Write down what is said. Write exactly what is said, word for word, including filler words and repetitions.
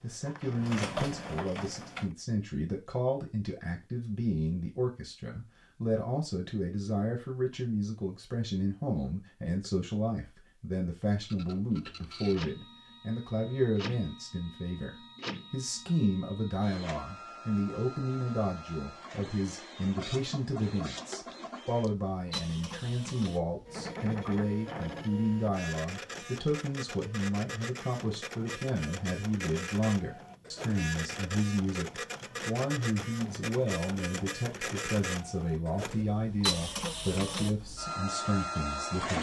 The secular music principle of the sixteenth century that called into active being the orchestra led also to a desire for richer musical expression in home and social life than the fashionable lute afforded, and the clavier advanced in favor. His scheme of a dialogue and the opening adagio of his Invitation to the Dance, followed by an entrancing waltz and a grave concluding dialogue, betokens what he might have accomplished for the piano had he lived longer. Strains of his music, one who heeds well may detect the presence of a lofty ideal that uplifts and strengthens the